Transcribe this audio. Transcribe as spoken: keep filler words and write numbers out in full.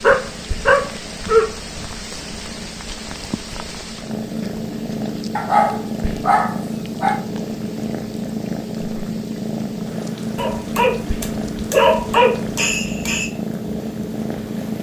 (no speech)